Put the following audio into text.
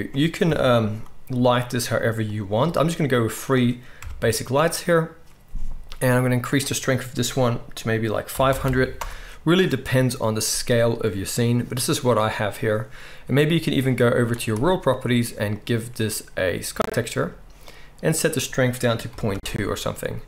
You can light this however you want. I'm just going to go with 3 basic lights here, and I'm going to increase the strength of this one to maybe like 500. Really depends on the scale of your scene, but this is what I have here. And maybe you can even go over to your world properties and give this a sky texture and set the strength down to 0.2 or something.